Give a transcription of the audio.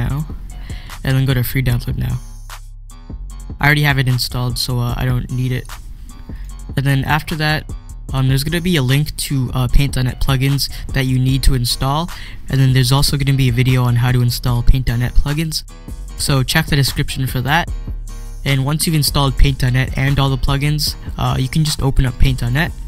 now, and then go to free download now. I already have it installed, so I don't need it. And then after that, there's going to be a link to Paint.net plugins that you need to install, and then there's also going to be a video on how to install Paint.net plugins, so check the description for that. And once you've installed Paint.net and all the plugins, you can just open up Paint.net,